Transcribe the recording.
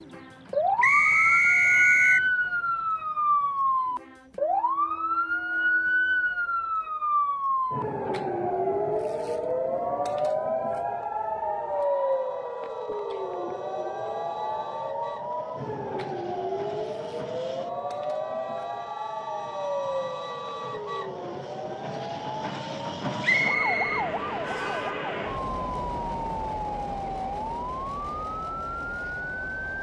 (no speech)